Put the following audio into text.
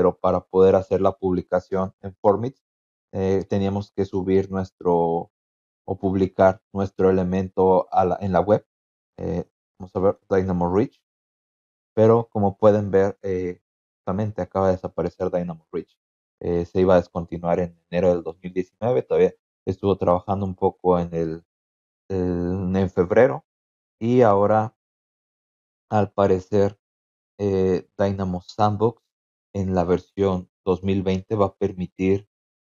pero para poder hacer la publicación en Formits, teníamos que subir o publicar nuestro elemento en la web. Vamos a ver Dynamo Reach, pero como pueden ver, justamente acaba de desaparecer Dynamo Reach. Se iba a descontinuar en enero del 2019, todavía estuvo trabajando un poco en febrero, y ahora al parecer Dynamo Sandbox en la versión 2020 va a permitir